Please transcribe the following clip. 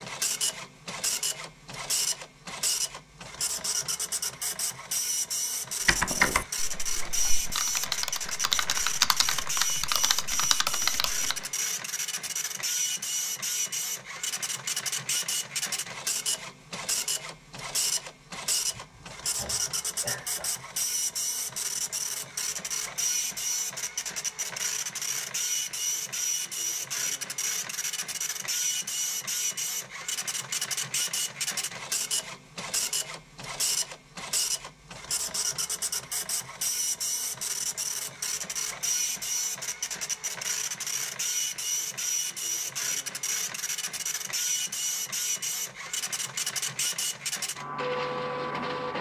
(no speech)